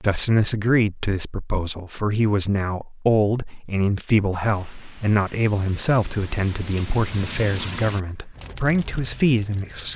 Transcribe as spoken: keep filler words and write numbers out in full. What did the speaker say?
Festinus agreed to this proposal, for he was now old and in feeble health, and not able himself to attend to the important affairs of government. Sprang to his feet and